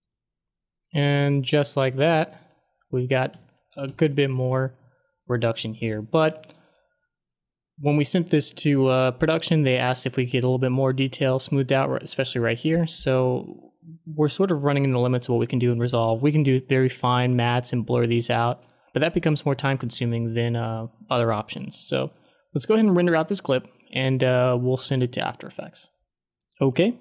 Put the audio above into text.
And just like that, we've got a good bit more reduction here. But when we sent this to production, they asked if we could get a little bit more detail smoothed out, especially right here. So we're sort of running in the limits of what we can do in Resolve. We can do very fine mattes and blur these out, but that becomes more time consuming than other options. So let's go ahead and render out this clip, and we'll send it to After Effects. Okay,